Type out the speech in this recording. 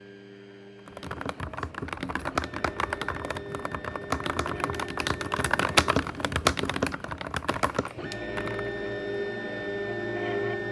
(no speech)